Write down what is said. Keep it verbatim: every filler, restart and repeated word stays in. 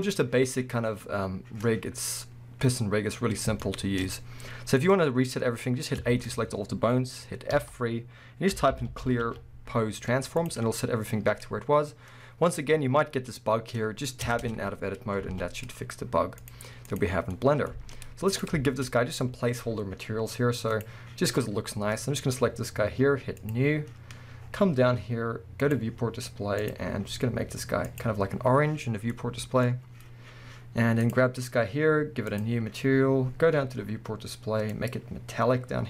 Just a basic kind of um, rig. It's piston rig. It's really simple to use. So if you want to reset everything, just hit A to select all of the bones, hit F three, and just type in clear pose transforms, and it'll set everything back to where it was. Once again, you might get this bug here. Just tab in and out of edit mode, and that should fix the bug that we have in Blender. So let's quickly give this guy just some placeholder materials here. So just because it looks nice, I'm just going to select this guy here, hit new, come down here, go to viewport display, and I'm just going to make this guy kind of like an orange in the viewport display. And then grab this guy here, give it a new material, go down to the viewport display, make it metallic down